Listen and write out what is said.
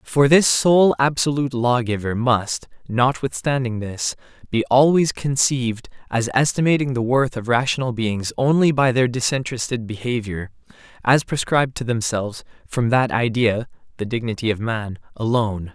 For this sole absolute lawgiver must, notwithstanding this, be always conceived as estimating the worth of rational beings only by their disinterested behavior, as prescribed to themselves from that idea, the dignity of man, alone.